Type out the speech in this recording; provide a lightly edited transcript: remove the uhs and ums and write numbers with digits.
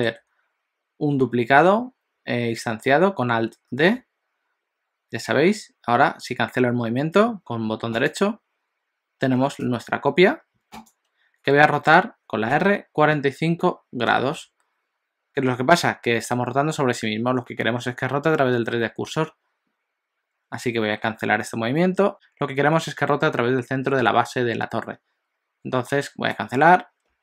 un duplicado instanciado con Alt-D. Ya sabéis, ahora si cancelo el movimiento con botón derecho, tenemos nuestra copia que voy a rotar con la R 45 grados. ¿Qué es lo que pasa? Que estamos rotando sobre sí mismo. Lo que queremos es que rote a través del 3D cursor. Así que voy a cancelar este movimiento. Lo que queremos es que rote a través del centro de la base de la torre. Entonces voy a cancelar